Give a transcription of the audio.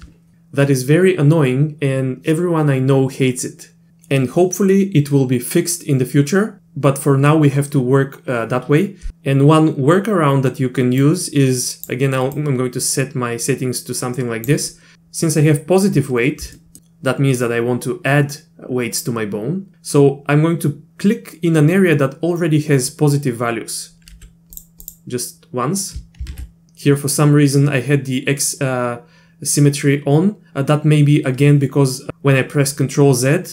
That is very annoying and everyone I know hates it. And hopefully it will be fixed in the future, but for now we have to work that way. And one workaround that you can use is, again, I'm going to set my settings to something like this. Since I have positive weight, that means that I want to add weights to my bone. So I'm going to click in an area that already has positive values. Just once. Here for some reason I had the X symmetry on. That may be again because when I press Ctrl Z,